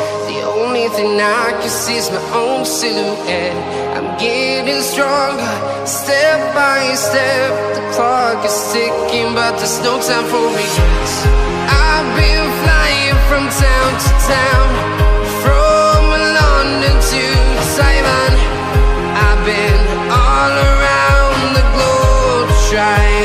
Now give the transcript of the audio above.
The only thing I can see is my own silhouette. I'm getting stronger, step by step. The clock is ticking, but there's no time for regrets. I've been flying from town to town, from London to Taiwan. I've been all around the globe trying